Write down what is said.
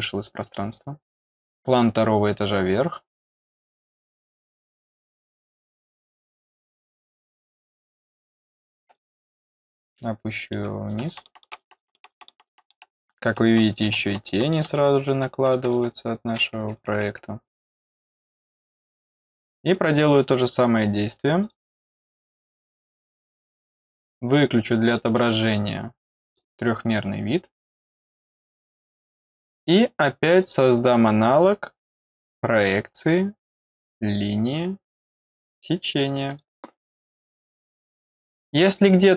вышел из пространства. План второго этажа вверх. Опущу его вниз. Как вы видите, еще и тени сразу же накладываются от нашего проекта. И проделаю то же самое действие. Выключу для отображения трехмерный вид. И опять создам аналог проекции линии сечения. Если где-то